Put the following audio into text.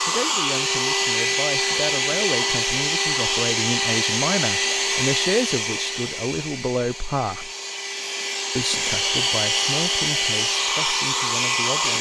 Today we learn from listener advice about a railway company which was operating in Asia Minor, and the shares of which stood a little below par. It was attracted by a small tin case tossed into one of the oblong